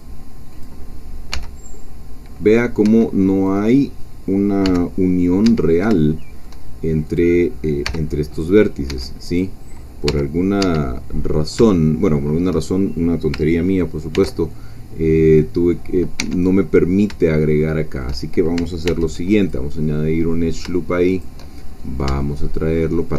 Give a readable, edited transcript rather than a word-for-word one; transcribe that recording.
Vea cómo no hay una unión real entre estos vértices, ¿sí? Por alguna razón, bueno, por alguna razón, una tontería mía, por supuesto, no me permite agregar acá. Así que vamos a hacer lo siguiente, vamos a añadir un edge loop ahí, vamos a traerlo para